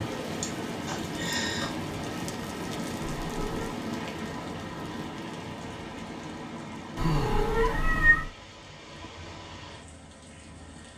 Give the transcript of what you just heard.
(no speech)